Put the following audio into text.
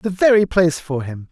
the very place for him.